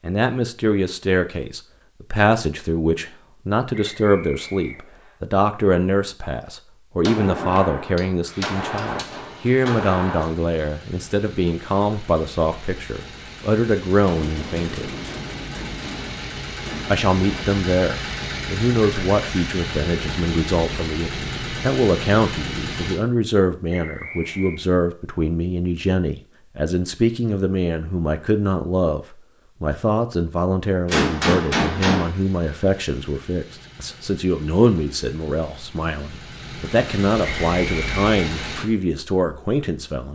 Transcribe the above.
and that mysterious staircase, the passage through which, not to disturb their sleep, the doctor and nurse pass, or even the father carrying the sleeping child. Here Madame Danglars, instead of being calmed by the soft picture, uttered a groan and fainted. I shall meet them there, and who knows what future advantages may result from the interview. That will account to you for the unreserved manner which you observed between me and Eugénie, as in speaking of the man whom I could not love, my thoughts involuntarily reverted to him on whom my affections were fixed. Since you have known me, said Morrel, smiling. But that cannot apply to the time previous to our acquaintance, Valentine.